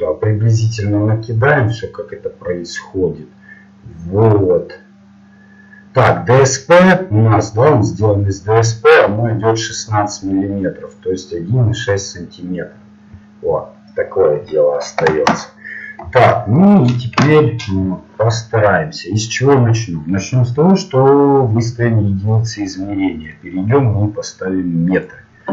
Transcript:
Приблизительно накидаем все, как это происходит. Вот. Так, ДСП у нас, да, он сделан из ДСП, а мой идет 16 мм, то есть 1,6 см. Вот, такое дело остается. Так, ну и теперь постараемся. Из чего начнем? Начнем с того, что выставим единицы измерения. Перейдем и поставим метры.